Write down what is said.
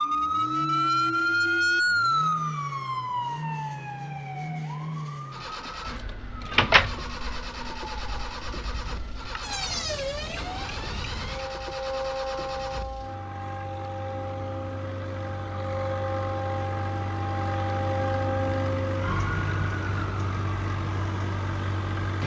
(no speech)